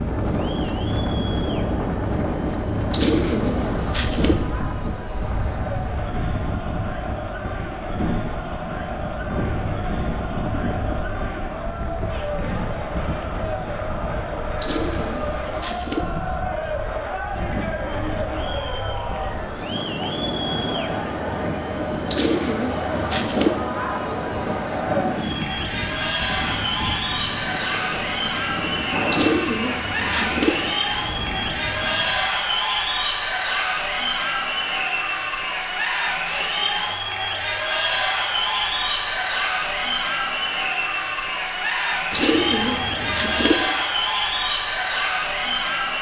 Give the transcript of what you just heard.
(no speech)